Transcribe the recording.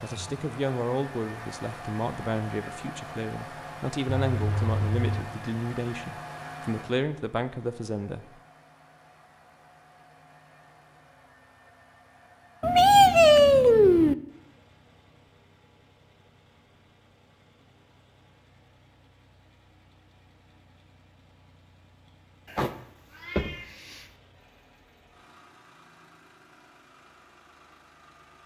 As a stick of young or old wood was left to mark the boundary of a future clearing, not even an angle to mark the limit of the denudation, from the clearing to the bank of the fazenda.